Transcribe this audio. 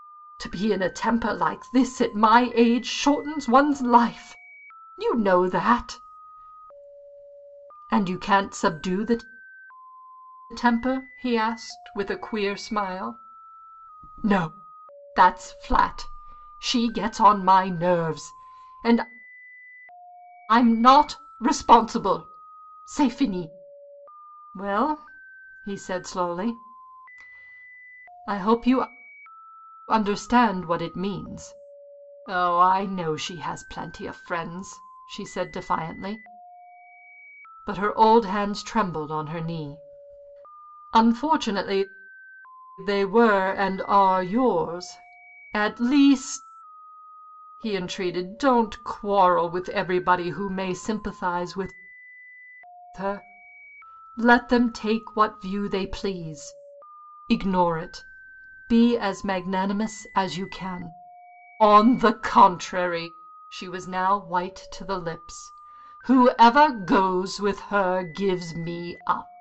To be in a temper like this at my age shortens one's life. You know that." "And you can't subdue the temper?" he asked, with a queer smile. "No, that's flat. She gets on my nerves, and I'm not responsible. C'est fini." "Well," he said slowly, "I hope you understand what it means." "Oh, I know she has plenty of friends," she said defiantly. But her old hands trembled on her knee. "Unfortunately, they were and are yours. At least," he entreated, "don't quarrel with everybody who may sympathize with her. Let them take what view they please. Ignore it. Be as magnanimous as you can." "On the contrary," she was now white to the lips, "whoever goes with her gives me up."